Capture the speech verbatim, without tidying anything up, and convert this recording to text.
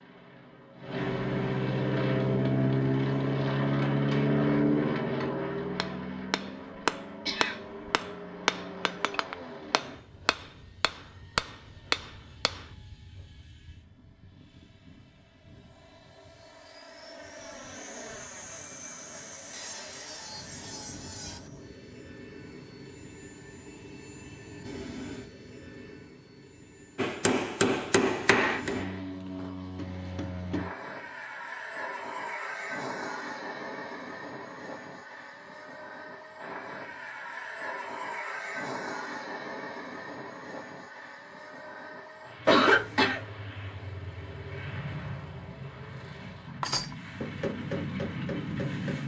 (no speech)